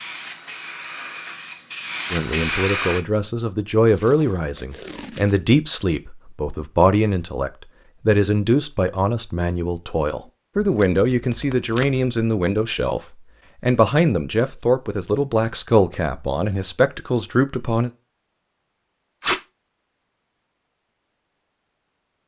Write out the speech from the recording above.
In political addresses of the joy of early rising, and the deep sleep, both of body and intellect, that is induced by honest manual toil. Through the window you can see the geraniums in the window shelf, and behind them Jeff Thorpe with his little black skull cap on and his spectacles drooped upon his